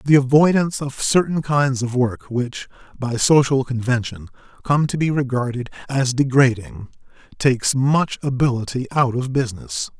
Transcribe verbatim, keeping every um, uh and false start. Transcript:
the avoidance of certain kinds of work which, by social convention, come to be regarded as degrading, takes much ability out of business.